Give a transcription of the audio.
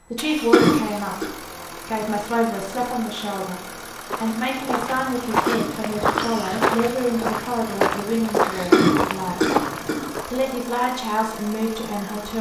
The chief warden came up, gave Masloza a slap on the shoulder, and making a sign with his head for her to follow, led her into the corridor of the women's ward of life. He left his large house and moved to an hotel